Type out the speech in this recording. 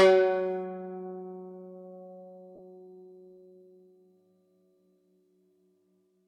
(no speech)